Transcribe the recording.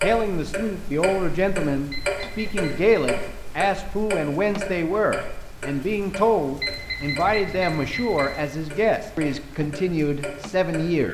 Hailing the sloop, the older gentleman, speaking Gaelic, asked who and whence they were, and being told, invited them ashore as his guests. He continued 7 years.